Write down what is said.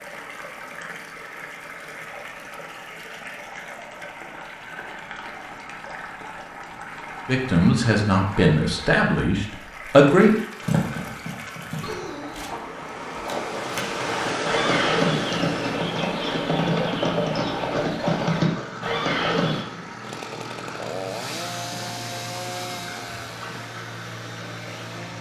Victims has not been established. Agree.